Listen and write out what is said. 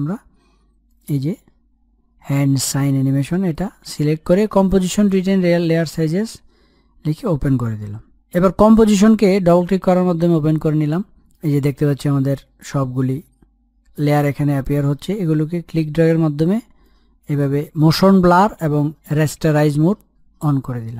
আমরা এই যে হ্যান্ড সাইন অ্যানিমেশন এটা সিলেক্ট করে কম্পোজিশন রিটেন লেয়ার সাইজেস লিখে ওপেন করে দিলাম। এবার কম্পোজিশনকে ডবল ক্লিক করার মাধ্যমে ওপেন করে নিলাম। এই যে দেখতে পাচ্ছি আমাদের সবগুলি লেয়ার এখানে অ্যাপিয়ার হচ্ছে। এগুলোকে ক্লিক ড্র্যাগের মাধ্যমে এভাবে মোশন ব্লার এবং রেস্টারাইজ মোড অন করে দিলাম।